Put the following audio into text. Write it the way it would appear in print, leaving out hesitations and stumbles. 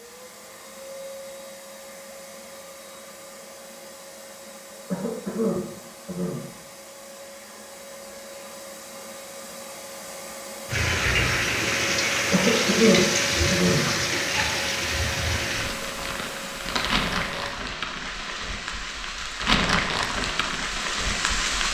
(no speech)